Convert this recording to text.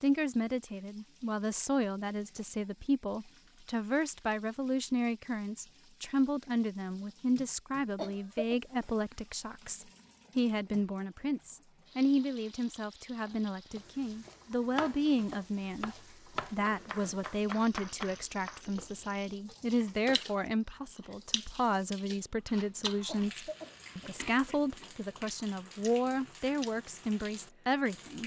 Thinkers meditated, while the soil, that is to say the people, traversed by revolutionary currents, trembled under them with indescribably vague epileptic shocks. He had been born a prince, and he believed himself to have been elected king. The well-being of man, that was what they wanted to extract from society. It is therefore impossible to pause over these pretended solutions. From the scaffold to the question of war, their works embraced everything.